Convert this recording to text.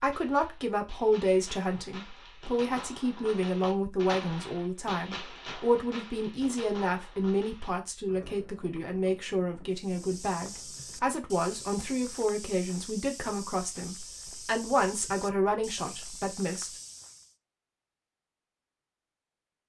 I could not give up whole days to hunting, for we had to keep moving along with the wagons all the time, or it would have been easy enough in many parts to locate the kudu and make sure of getting a good bag. As it was, on 3 or 4 occasions we did come across them, and once I got a running shot, but missed.